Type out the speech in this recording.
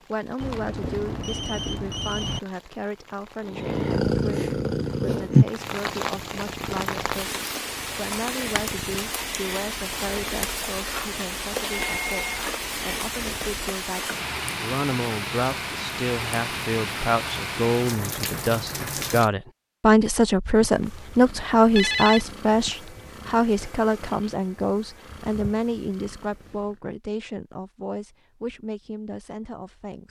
when only well-to-do, this type will be found to have carried out furniture with the taste worthy of much larger persons. When merely well-to-do, he wears the very best clothes he can possibly afford, and often a good deal better. Geronimo brought the still half-filled pouch of gold into the dusty, garden. Find such a person. Note how his eyes flash, how his color comes and goes, and the many indescribable gradations of voice which make him the center of things.